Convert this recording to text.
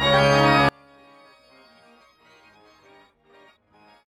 (no speech)